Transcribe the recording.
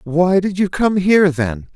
Why did you come here, then?